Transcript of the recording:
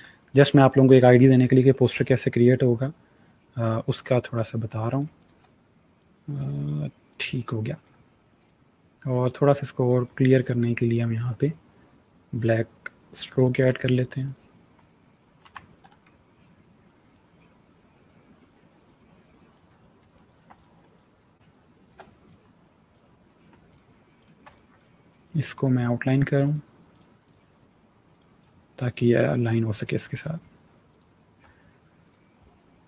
Just मैं आप लोगों को एक आइडिया देने के लिए कि पोस्टर कैसे क्रिएट होगा उसका थोड़ा सा बता रहा हूँ। ठीक हो गया। और थोड़ा सा इसको और क्लियर करने के लिए हम यहाँ पे ब्लैक स्ट्रोक ऐड कर लेते हैं। इसको मैं आउटलाइन करूं ताकि यह अलाइन हो सके इसके साथ।